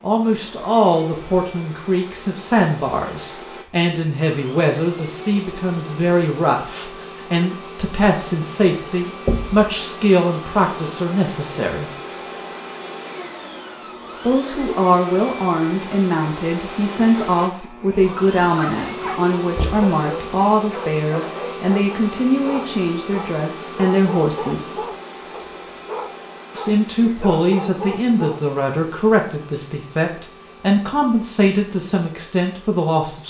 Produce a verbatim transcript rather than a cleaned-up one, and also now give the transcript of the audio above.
Almost all the Portland creeks have sandbars, and in heavy weather the sea becomes very rough, and to pass in safety much skill and practice are necessary. Those who are well armed and mounted he sends off with a good almanac, on which are marked all the fairs, and they continually change their dress and their horses. In two pulleys at the end of the rudder corrected this defect, and compensated to some extent for the loss of